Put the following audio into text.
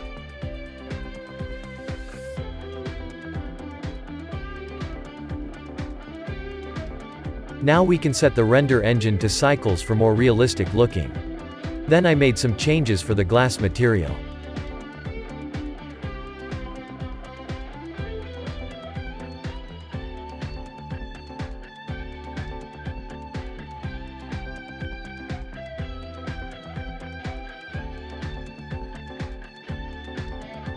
Now we can set the render engine to cycles for more realistic looking. Then I made some changes for the glass material.